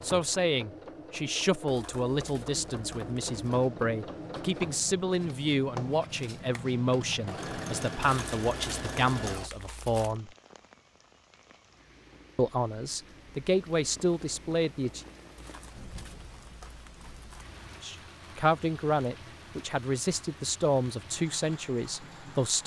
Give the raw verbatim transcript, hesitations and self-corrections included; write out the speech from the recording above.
So saying, she shuffled to a little distance with Missus Mowbray, keeping Sybil in view and watching every motion as the panther watches the gambols of a fawn. Honours, the gateway still displayed the carved in granite which had resisted the storms of two centuries, though